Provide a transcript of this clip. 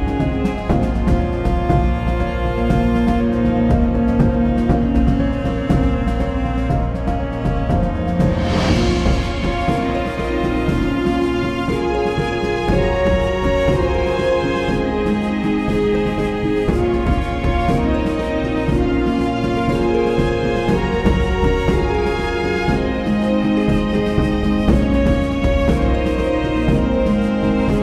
(no speech)